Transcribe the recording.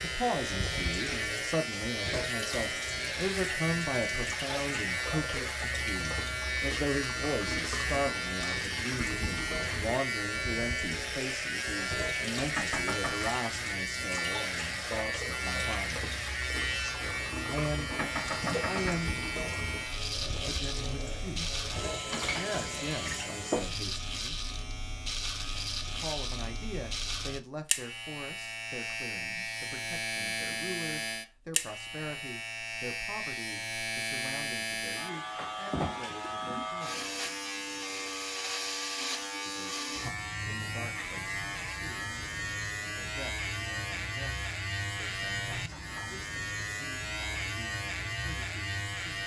The pause ensued, and suddenly I felt myself overcome by a profound and potent fatigue, as though his voice had startled me out of a dream and wandering through empty spaces whose immensity had harassed my soul and exhausted my body. I am a gentleman priest. Yes, I said hastily. Call of an idea, they had left their forests, their clearings, the protection of their rulers, their prosperity, their poverty, the surroundings of their youth, and the graves of their kings. In the dark places of the streets, their death, their fantastic existence that seemed to have